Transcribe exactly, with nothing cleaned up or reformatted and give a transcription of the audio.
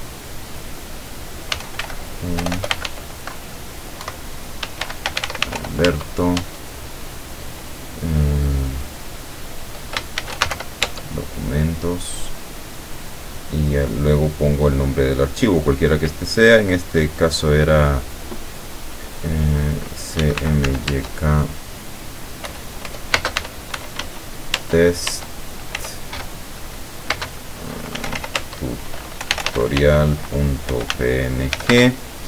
Alberto eh, documentos y luego pongo el nombre del archivo, cualquiera que este sea. En este caso era eh, C M Y K test tutorial punto P N G.